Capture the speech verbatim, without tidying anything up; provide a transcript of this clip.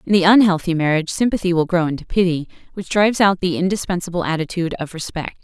In the unhealthy marriage, sympathy will grow into pity, which drives out the indispensable attitude of respect.